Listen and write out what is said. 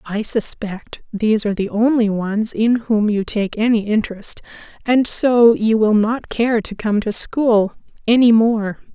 I suspect these are the only ones in whom you take any interest, and so you will not care to come to school any more.